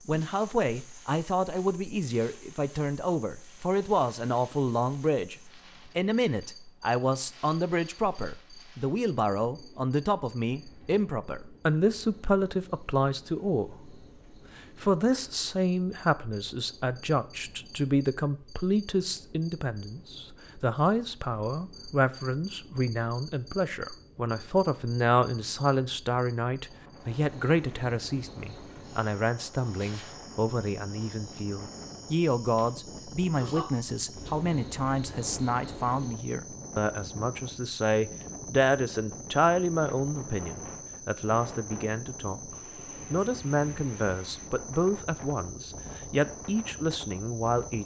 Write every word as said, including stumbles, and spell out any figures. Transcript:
When halfway, I thought it would be easier if I turned over, for it was an awful long bridge. In a minute, I was on the bridge proper, the wheelbarrow on the top of me improper. And this superlative applies to all. For this same happiness is adjudged to be the completest independence, the highest power, reverence, renown, and pleasure. When I thought of it now in the silent starry night, a yet greater terror seized me, and I ran stumbling over the uneven field. Ye, O gods, be my witnesses, how many times has night found me here. Uh, as much as to say, that is entirely my own opinion. At last I began to talk, not as men converse, but both at once, yet each listening while each